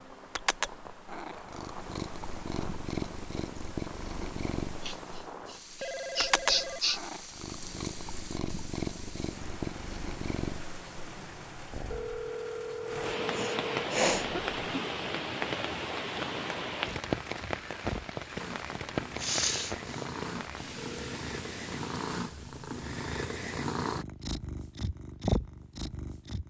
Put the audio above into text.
(no speech)